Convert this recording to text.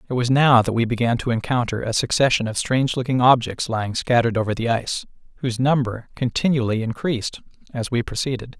It was now that we began to encounter a succession of strange-looking objects lying scattered over the ice, whose number continually increased as we proceeded.